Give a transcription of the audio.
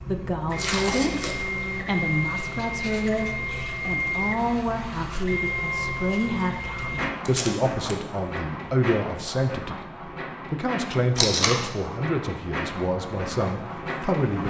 The gulls heard it, and the muskrats heard it, and all were happy because spring had come. Just the opposite of the odor of sanctity. The cows claimed to have lived for hundreds of years was, by some, thoroughly